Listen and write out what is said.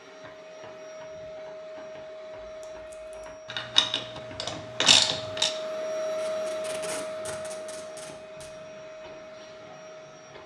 (no speech)